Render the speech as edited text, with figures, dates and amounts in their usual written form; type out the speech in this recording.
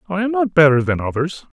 I am not better than others.